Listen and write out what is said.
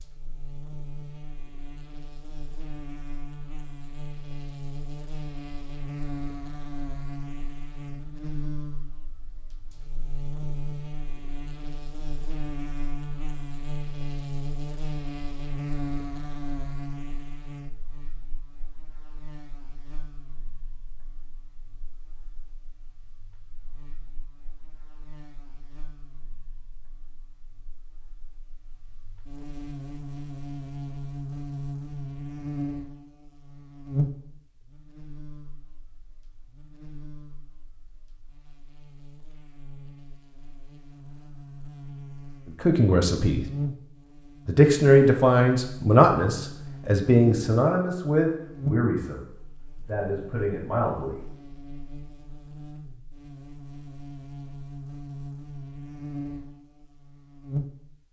Cooking recipes. The dictionary defines monotonous as being synonymous with wearisome. That is putting it mildly.